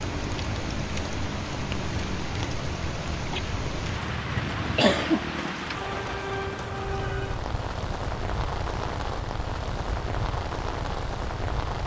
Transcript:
(no speech)